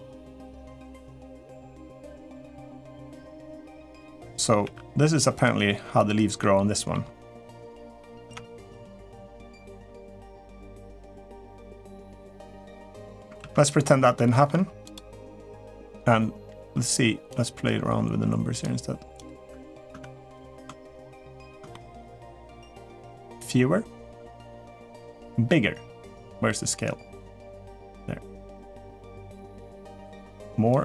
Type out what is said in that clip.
So this is apparently how the leaves grow on this one. Let's pretend that didn't happen. And let's see, let's play around with the numbers here instead. Fewer. Bigger. Where's the scale? There. More.